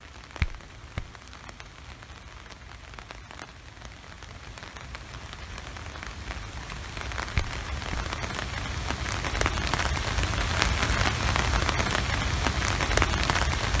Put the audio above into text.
(no speech)